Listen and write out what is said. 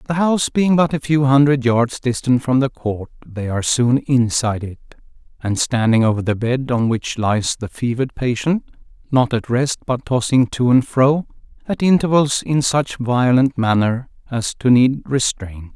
The house being but a few hundred yards distant from the court, they are soon inside it, and standing over the bed on which lies the fevered patient, not at rest but tossing to and fro, at intervals in such violent manner as to need restraint.